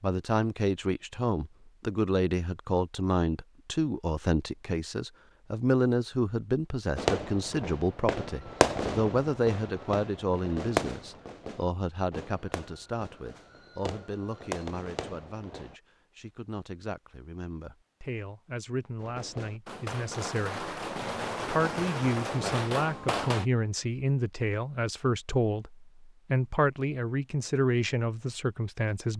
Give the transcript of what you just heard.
By the time Kate reached home, the good lady had called to mind 2 authentic cases of milliners who had been possessed of considerable property, though whether they had acquired it all in business, or had had a capital to start with, or had been lucky and married to advantage, she could not exactly remember. Tale, as written last night, is necessary, partly due to some lack of coherency in the tale as first told, and partly a reconsideration of the circumstances